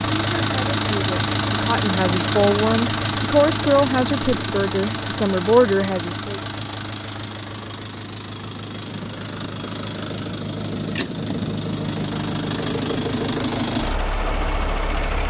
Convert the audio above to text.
The cotton has its bollworm, the chorus girl has her Pittsburgher, the summer boarder has his pig.